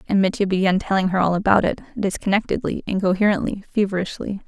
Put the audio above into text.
and Mitya began telling her all about it, disconnectedly, incoherently, feverishly.